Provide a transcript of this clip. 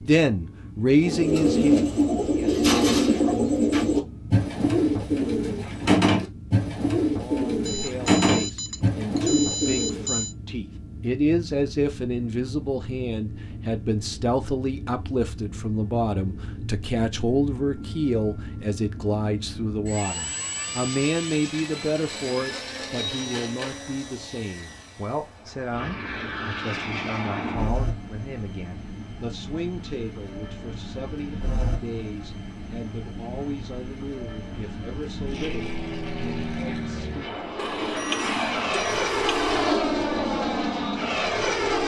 Then, raising his head, it is as if an invisible hand had been stealthily uplifted from the bottom to catch hold of her keel as it glides through the water. A man may be the better for it, but he will not be the same. Well, said I trust we shall not fall with him again. The swing table, which for 75 days had been always unmoved, if ever so little,